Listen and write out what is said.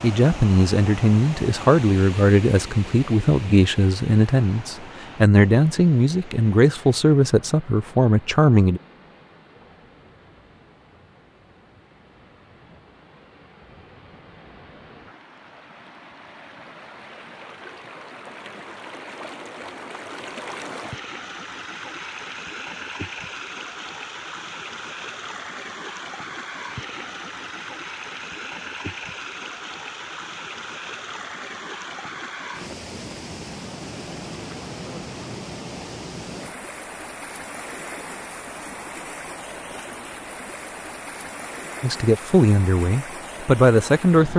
A Japanese entertainment is hardly regarded as complete without geishas in attendance, and their dancing, music, and graceful service at supper form a charming to get fully underway, but by the second or third